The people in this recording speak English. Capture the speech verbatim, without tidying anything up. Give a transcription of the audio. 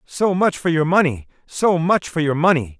So much for your money, so much for your money.